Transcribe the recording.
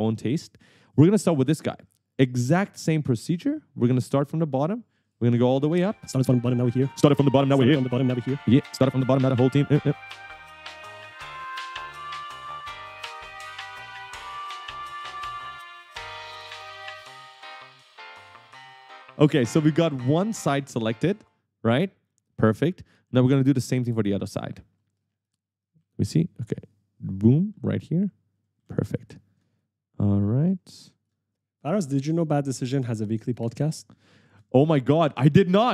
own taste. We're going to start with this guy. Exact same procedure. We're going to start from the bottom. We're going to go all the way up. Started from the bottom, now we're here. Started from the bottom, now we're here. From the bottom, now we're here. Yeah, started from the bottom, now the whole team. Okay, so we got one side selected, right? Perfect. Now we're going to do the same thing for the other side. We see? Okay. Boom, right here. Perfect. All right. Aras, did you know Bad Decision has a weekly podcast? Oh my God, I did not.